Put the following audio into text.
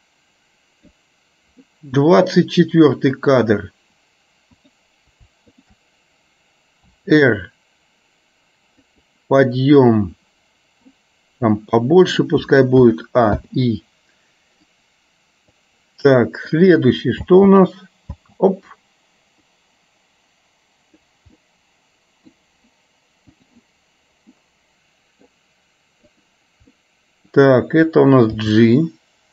24-й кадр. R. Подъем. Там побольше пускай будет. А, И. Так, следующий. Что у нас? Оп. Так, это у нас G.